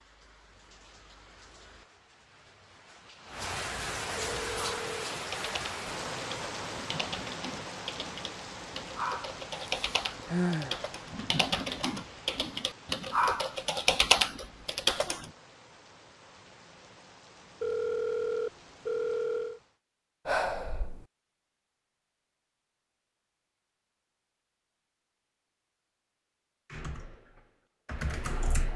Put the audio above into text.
(no speech)